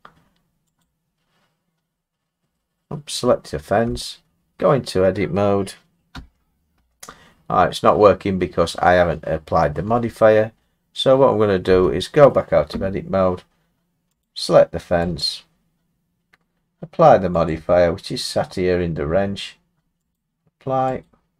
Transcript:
Select a fence, go into edit mode. It's not working because I haven't applied the modifier. So what I'm going to do is go back out of edit mode, select the fence, apply the modifier, which is sat here in the wrench, apply,